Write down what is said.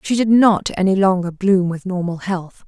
She did not any longer bloom with normal health,